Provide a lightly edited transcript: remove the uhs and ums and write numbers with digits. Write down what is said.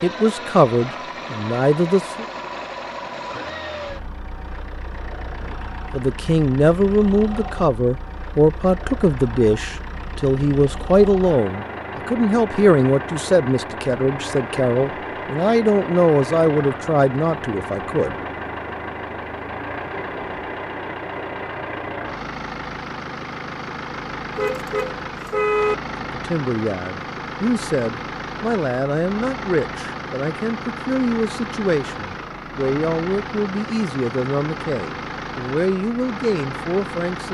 It was covered, and neither for the king never removed the cover or partook of the dish till he was quite alone. "I couldn't help hearing what you said, Mr. Kettridge," said Carol, "and I don't know as I would have tried not to if I could." The timber yard. "You said, 'My lad, I am not rich, but I can procure you a situation where your work will be easier than on the quay, and where you will gain 4 francs